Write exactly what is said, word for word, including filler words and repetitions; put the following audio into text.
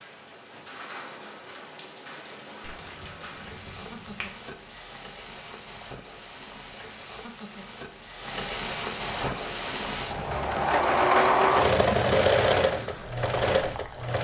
(no speech)